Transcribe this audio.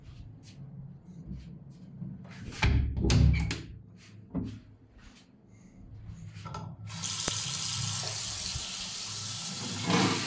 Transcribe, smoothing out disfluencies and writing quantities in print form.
(no speech)